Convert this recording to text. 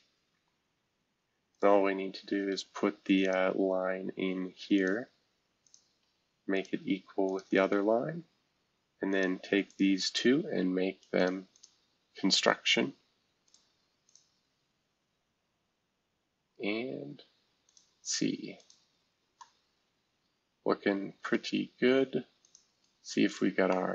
all we need to do is put the line in here, make it equal with the other line, and then take these two and make them construction. And let's see, looking pretty good. See if we got our